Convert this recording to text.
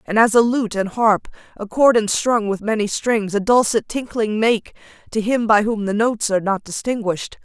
and as a lute and harp, a cordon strung with many strings, a dulcet tinkling make to him by whom the notes are not distinguished.